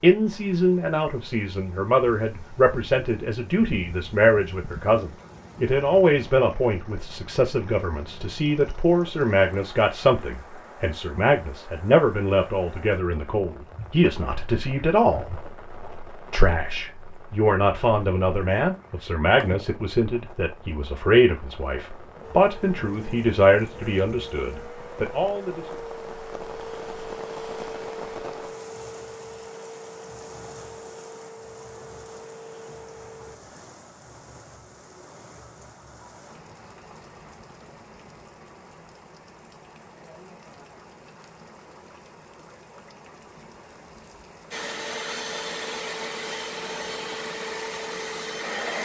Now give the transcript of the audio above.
In season and out of season, her mother had represented as a duty this marriage with her cousin. It had always been a point with successive governments to see that poor Sir Magnus got something, and Sir Magnus had never been left altogether in the cold. He is not deceived at all. Trash. You are not fond of another man? Of Sir Magnus it was hinted that he was afraid of his wife, but in truth he desired it to be understood that all the